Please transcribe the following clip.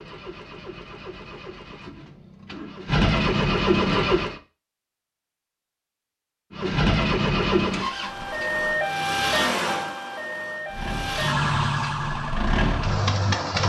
(no speech)